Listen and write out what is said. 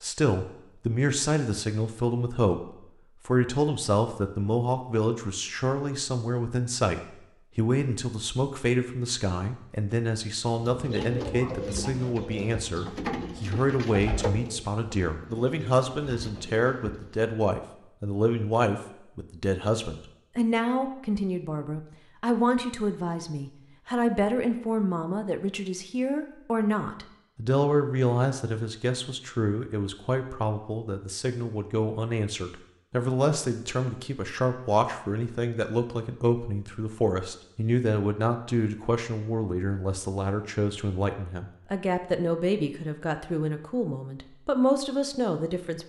Still, the mere sight of the signal filled him with hope, for he told himself that the Mohawk village was surely somewhere within sight. He waited until the smoke faded from the sky, and then as he saw nothing to indicate that the signal would be answered, he hurried away to meet Spotted Deer. The living husband is interred with the dead wife, and the living wife with the dead husband. And now, continued Barbara, I want you to advise me. Had I better inform Mama that Richard is here or not? The Delaware realized that if his guess was true, it was quite probable that the signal would go unanswered. Nevertheless, they determined to keep a sharp watch for anything that looked like an opening through the forest. He knew that it would not do to question a war leader unless the latter chose to enlighten him. A gap that no baby could have got through in a cool moment. But most of us know the difference